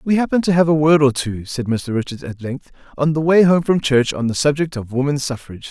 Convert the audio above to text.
"We happened to have a word or two," said Mr. Richards at length, "on the way home from church on the subject of women's suffrage.